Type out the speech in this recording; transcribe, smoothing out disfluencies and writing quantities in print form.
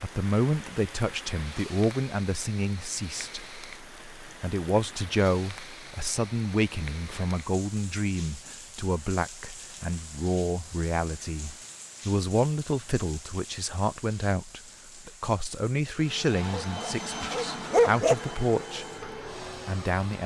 At the moment that they touched him, the organ and the singing ceased, and it was to Joe a sudden wakening from a golden dream to a black and raw reality. There was one little fiddle to which his heart went out, that cost only 3 shillings and 6pence, out of the porch and down the